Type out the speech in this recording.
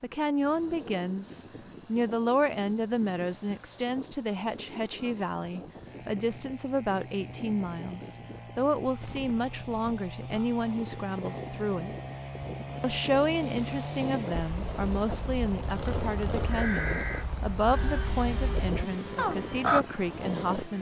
The canyon begins near the lower end of the meadows and extends to the Hetch Hetchy Valley, a distance of about 18 miles, though it will seem much longer to anyone who scrambles through it. The most showy and interesting of them are mostly in the upper part of the canyon, above the point of entrance of Cathedral Creek and Hoffman